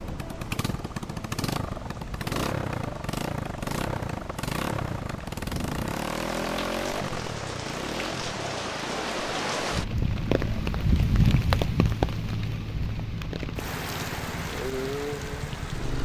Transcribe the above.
(no speech)